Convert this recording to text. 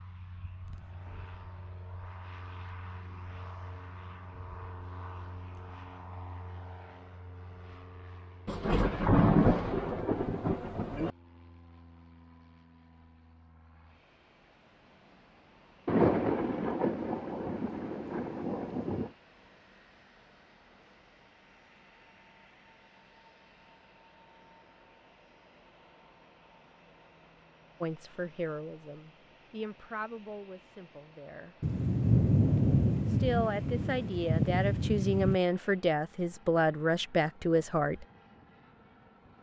Points for heroism. The improbable was simple there. Still, at this idea, that of choosing a man for death, his blood rushed back to his heart.